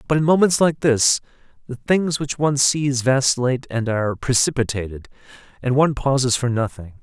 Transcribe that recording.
But in moments like this, the things which one sees vacillate and are precipitated, and one pauses for nothing.